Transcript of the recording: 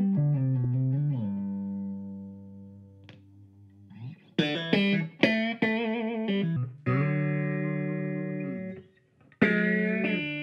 (no speech)